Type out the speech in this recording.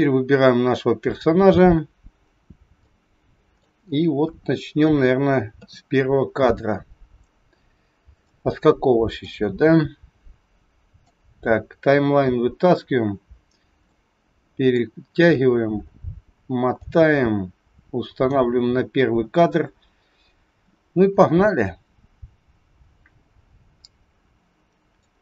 Теперь выбираем нашего персонажа. И вот начнем, наверное, с первого кадра. А с какого ж еще, да? Так, таймлайн вытаскиваем. Перетягиваем. Мотаем. Устанавливаем на первый кадр. Ну и погнали.